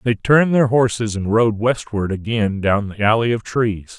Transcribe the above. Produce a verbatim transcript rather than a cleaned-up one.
They turned their horses and rode westward again down the alley of trees.